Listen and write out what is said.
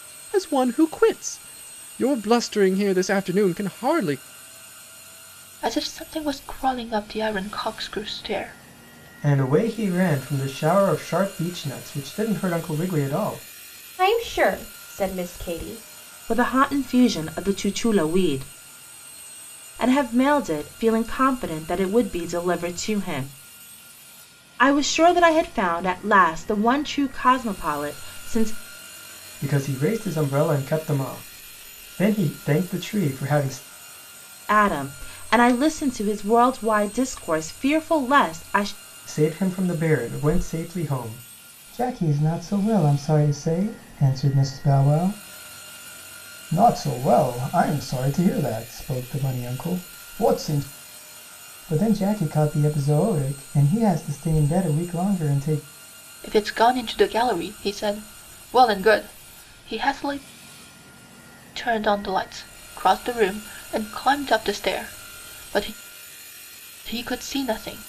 as one who quits. Your blustering here this afternoon can hardly—" As if something was crawling up the iron corkscrew stair. And away he ran from the shower of sharp beechnuts, which didn't hurt Uncle Wiggily at all. "I'm sure," said Miss Katy, with a hot infusion of the chuchula weed, and have mailed it, feeling confident that it would be delivered to him. I was sure that I had found at last the one true cosmopolite, since... Because he raised his umbrella and cut them off. Then he thanked the tree for having... Adam, and I listened to his worldwide discourse, fearful lest I should... Saved him from the bear and went safely home. "Jackie is not so well, I'm sorry to say," answered Mrs. Bow Wow. "Not so well? I am sorry to hear that," spoke the bunny uncle. "What seems—" But then Jackie caught the epizootic, and he has to stay in bed a week longer and take... "If it's gone into the gallery," he said, "well and good." He hastily turned on the lights, crossed the room, and climbed up the stair. But he could see nothing.